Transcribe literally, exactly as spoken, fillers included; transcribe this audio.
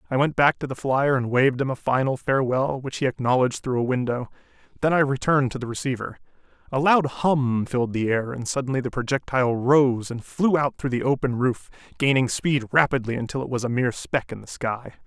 I went back to the flyer and waved him a final farewell, which he acknowledged through a window. Then I returned to the receiver. A loud hum filled the air, and suddenly the projectile rose and flew out through the open roof, gaining speed rapidly until it was a mere speck in the sky.